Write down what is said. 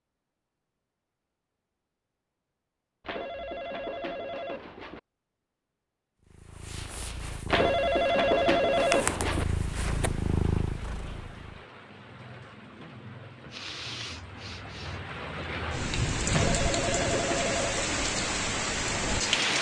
(no speech)